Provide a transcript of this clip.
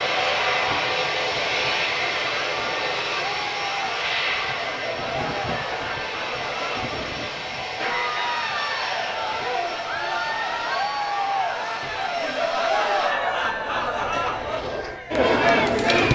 (no speech)